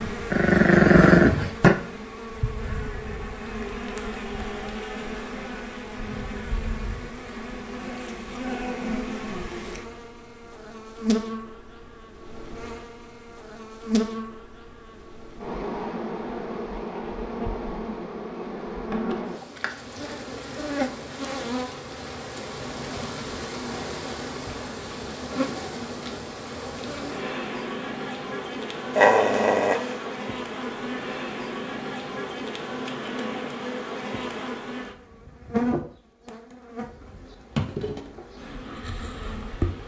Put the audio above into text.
(no speech)